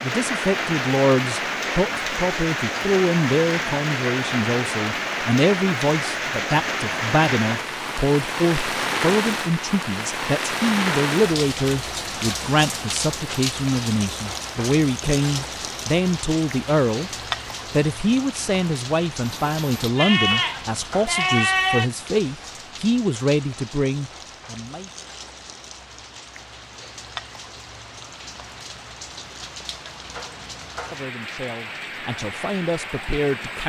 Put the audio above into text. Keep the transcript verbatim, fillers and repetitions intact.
The disaffected lords thought proper to throw in their conjurations also, and every voice that acteth bad enough poured forth fervent entreaties that he, the liberator, would grant the supplication of the nation. The weary king then told the earl that if he would send his wife and family to London as hostages for his faith, he was ready to bring a mighty... cover themselves and shall find us prepared to